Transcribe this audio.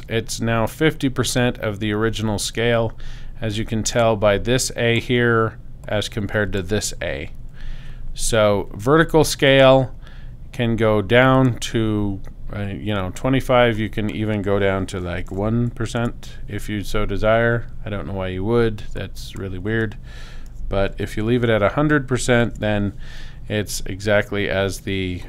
It's now 50% of the original scale, as you can tell by this A here as compared to this A. So vertical scale can go down to 25. You can even go down to like 1% if you so desire. I don't know why you would. That's really weird. But if you leave it at 100%, then it's exactly as the